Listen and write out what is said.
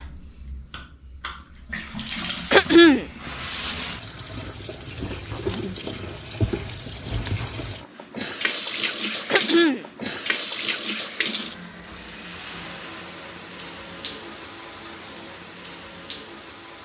(no speech)